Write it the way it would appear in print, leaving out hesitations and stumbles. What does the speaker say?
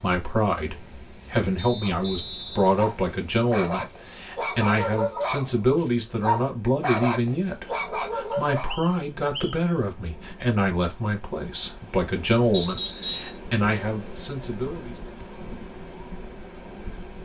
my pride. Heaven help me, I was brought up like a gentleman, and I have sensibilities that are not blunted even yet. My pride got the better of me, and I left my place like a gentleman, and I have sensibilities.